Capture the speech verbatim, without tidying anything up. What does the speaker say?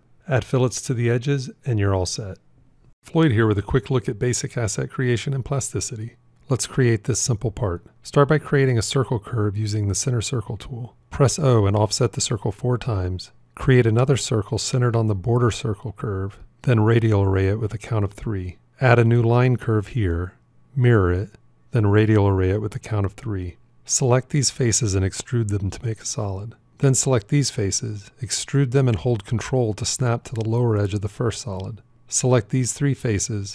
Add fillets to the edges and you're all set. Floyd here with a quick look at basic asset creation and plasticity. Let's create this simple part. Start by creating a circle curve using the center circle tool. Press O and offset the circle four times. Create another circle centered on the border circle curve, then radial array it with a count of three. Add a new line curve here, mirror it, then radial array it with a count of three. Select these faces and extrude them to make a solid. Then select these faces, extrude them and hold Control to snap to the lower edge of the first solid. Select these three faces,